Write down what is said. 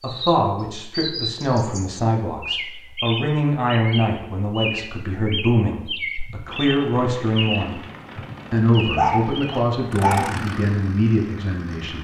A thaw which stripped the snow from the sidewalks, a ringing iron night when the lakes could be heard booming, a clear, roistering morning. And over, opened the closet door and began an immediate examination.